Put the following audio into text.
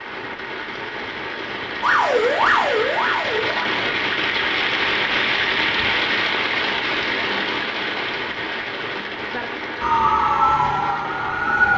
(no speech)